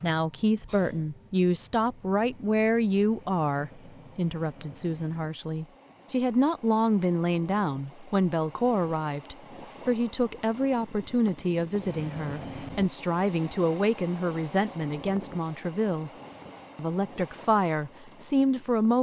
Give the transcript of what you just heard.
Now, Keith Burton, you stop right where you are, interrupted Susan harshly. She had not long been lain down when Belcour arrived, for he took every opportunity of visiting her and striving to awaken her resentment against Montraville. Electric fire seemed for a moment